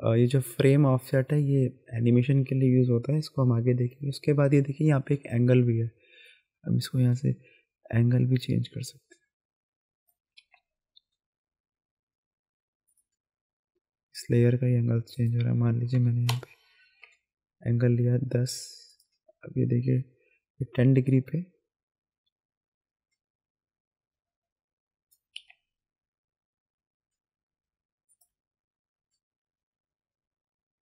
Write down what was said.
ये जो frame offset है ये एनिमेशन के लिए यूज़ होता है, इसको हम आगे देखेंगे। उसके बाद ये देखिए यहाँ पे एक एंगल भी है, हम इसको यहाँ से एंगल भी चेंज कर सकते हैं। इस लेयर का ही एंगल चेंज हो रहा है। मान लीजिए मैंने यहाँ पे एंगल लिया 10, अब ये देखिए 10 डिग्री पे